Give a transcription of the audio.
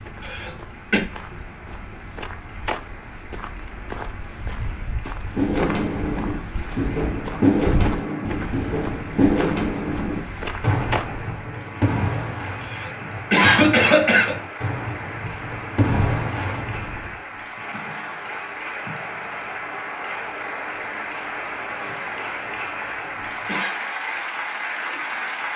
(no speech)